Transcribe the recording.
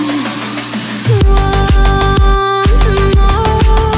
(no speech)